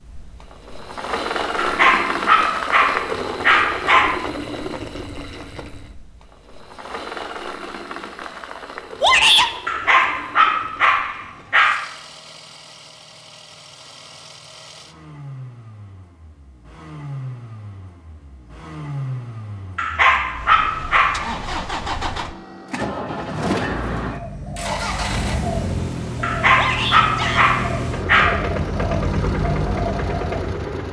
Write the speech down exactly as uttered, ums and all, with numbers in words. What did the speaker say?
(no speech)